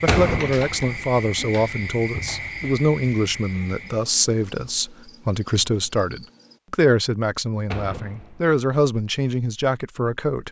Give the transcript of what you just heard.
Recollect what our excellent father so often told us. It was no Englishman that thus saved us. Monte Cristo started. "Look there," said Maximilian, laughing. "There is her husband changing his jacket for a coat.